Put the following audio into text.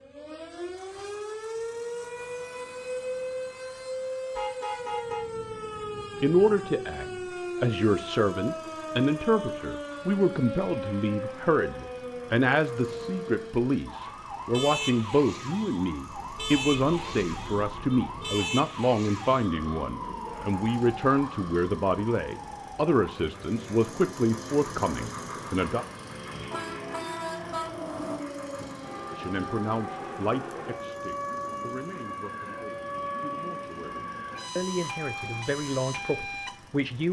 In order to act as your servant and interpreter, we were compelled to leave Herod, and as the secret police were watching both you and me, it was unsafe for us to meet. I was not long in finding one, and we returned to where the body lay. Other assistance was quickly forthcoming, and and pronounced life extinct. The remains were conveyed to the mortuary. Early inherited a very large property, which you